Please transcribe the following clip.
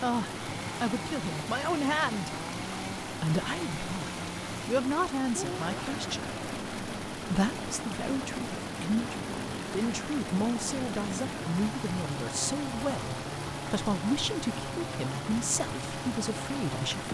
Oh, I would kill him with my own hand. And I know you have not answered my question. That is the very truth. In truth, Monsieur Darzac knew the murderer so well that while wishing to kill him himself, he was afraid I should